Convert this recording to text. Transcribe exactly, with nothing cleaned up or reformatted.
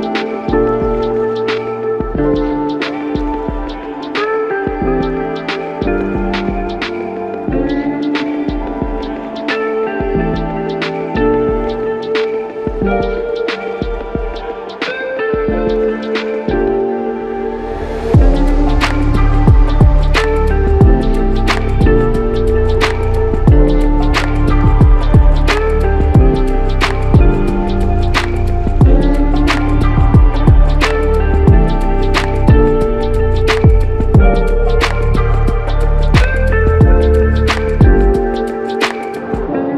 (no speech)